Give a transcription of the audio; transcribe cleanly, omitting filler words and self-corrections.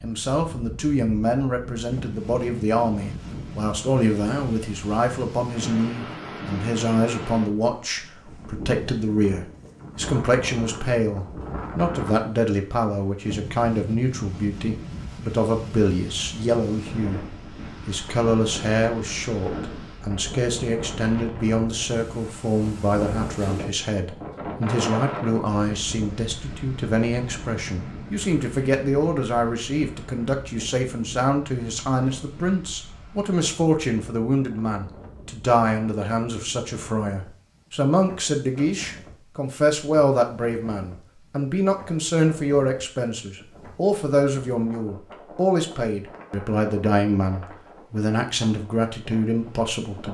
Himself and the two young men represented the body of the army, whilst Oliver, with his rifle upon his knee and his eyes upon the watch, protected the rear. His complexion was pale, not of that deadly pallor which is a kind of neutral beauty, but of a bilious, yellow hue. His colourless hair was short, and scarcely extended beyond the circle formed by the hat round his head, and his light blue eyes seemed destitute of any expression. "You seem to forget the orders I received to conduct you safe and sound to His Highness the Prince. What a misfortune for the wounded man, to die under the hands of such a friar." "Sir Monk," said De Guiche, "confess well that brave man, and be not concerned for your expenses, or for those of your mule. All is paid," replied the dying man, with an accent of gratitude impossible to